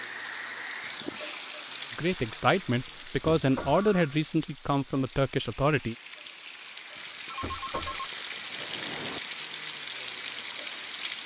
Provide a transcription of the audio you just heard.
Great excitement because an order had recently come from the Turkish authority.